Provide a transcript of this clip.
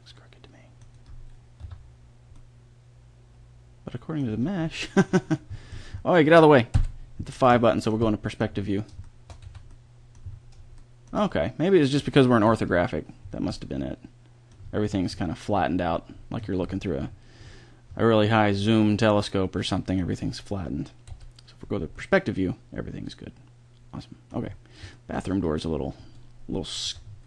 Looks crooked to me. But according to the mesh... Alright, get out of the way. Hit the 5 button so we're going to perspective view. Okay, maybe it's just because we're in orthographic. That must have been it. Everything's kind of flattened out, like you're looking through a really high zoom telescope or something. Everything's flattened. So if we go to perspective view, everything's good. Awesome. Okay, bathroom door is a little